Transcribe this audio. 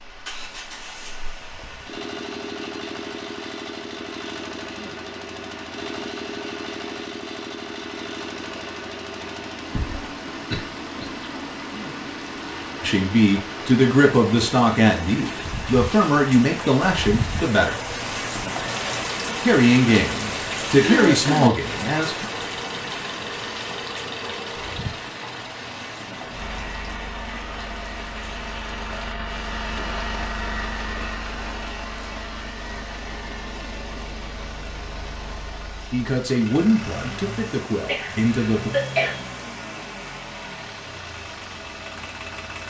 Lashing B to the grip of the stock at D. The firmer you make the lashing, the better. Carrying game. To carry small game as he cuts a wooden plug to fit the quill into the